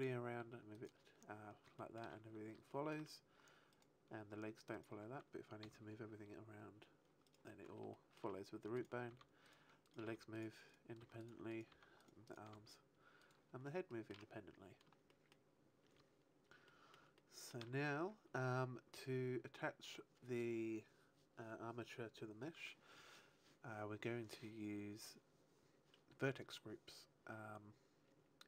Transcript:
around and move it like that, and everything follows, and the legs don't follow that, but if I need to move everything around, then it all follows with the root bone. The legs move independently, and the arms and the head move independently. So now, to attach the armature to the mesh, we're going to use vertex groups.